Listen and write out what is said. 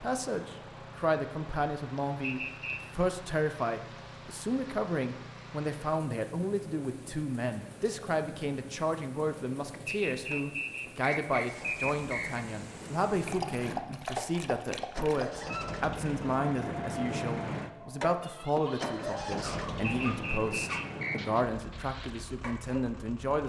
Passage! Cried the companions of Monvi, first terrified, but soon recovering when they found they had only to do with 2 men. This cry became the charging word for the musketeers who, guided by it, joined D'Artagnan. L'Abbé Fouquet perceived that the poet, absent-minded as usual, was about to follow the 2 talkers, and he interposed. The gardens attracted the superintendent to enjoy the